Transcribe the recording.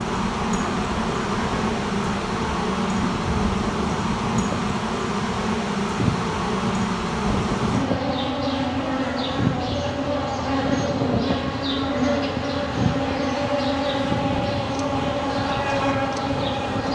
(no speech)